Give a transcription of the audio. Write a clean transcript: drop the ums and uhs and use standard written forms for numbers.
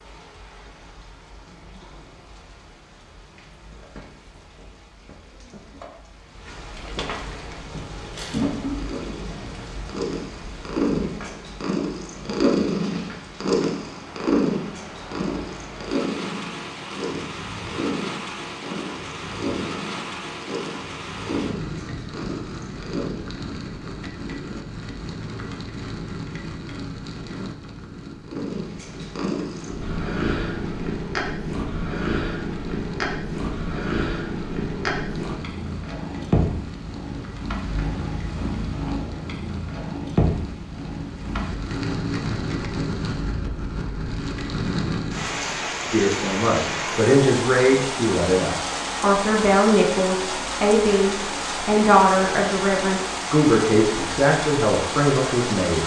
Here's no mud, but in his rage he let it out. Arthur Bell Nichols, A.B., and daughter of the Reverend Goober case exactly how a framework was made.